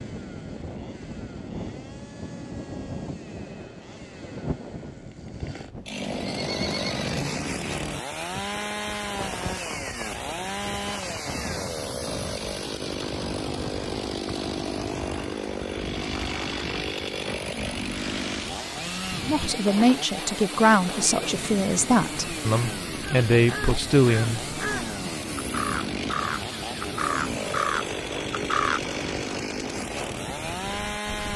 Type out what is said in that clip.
Not of a nature to give ground for such a fear as that. And a postilion.